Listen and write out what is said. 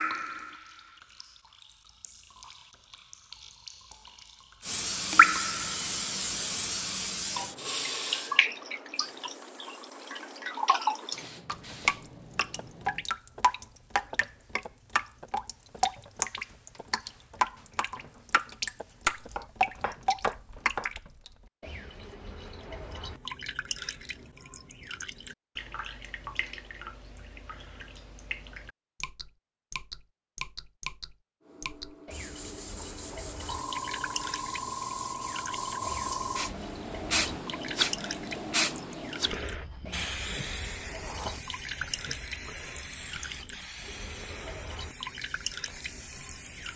(no speech)